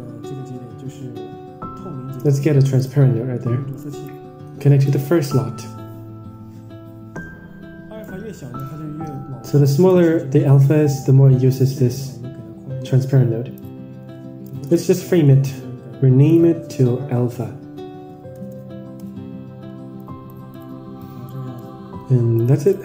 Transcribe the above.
这个节点就是透明节点。Let's get a transparent note right there. 堵塞器 Connect to the first slot. 阿尔法越小呢，它就越老。So the smaller the alpha is, the more it uses this transparent node. Let's just frame it. Rename it to alpha. And that's it.